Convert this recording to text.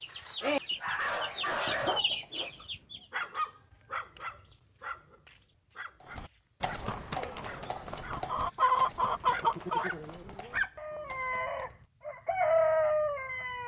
(no speech)